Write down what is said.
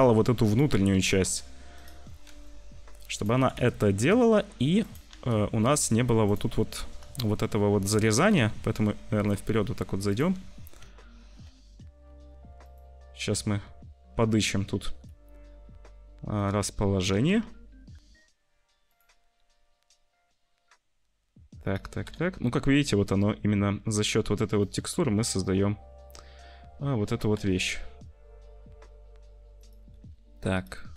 вот эту внутреннюю часть. Чтобы она это делала, и у нас не было вот тут вот этого вот зарезания. Поэтому, наверное, вперед вот так вот зайдем. Сейчас мы подыщем тут расположение. Так. Ну, как видите, вот оно именно за счет вот этой вот текстуры мы создаем вот эту вот вещь. Так.